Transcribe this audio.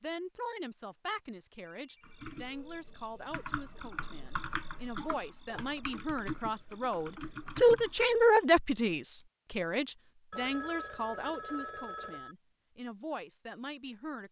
Then, throwing himself back in his carriage, Danglars called out to his coachman, in a voice that might be heard across the road, "To the Chamber of Deputies!" Carriage, Danglars called out to his coachman, in a voice that might be heard